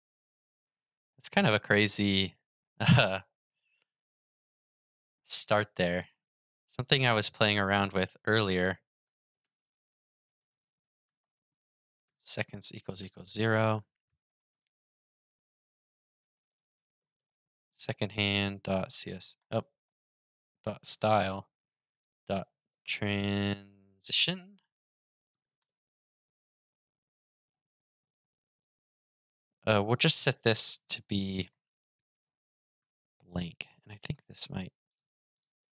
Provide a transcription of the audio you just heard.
It's kind of a crazy uh, start there. Something I was playing around with earlier. Seconds equals 0. Secondhand dot cs dot style dot transition we'll just set this to be blank, and I think this might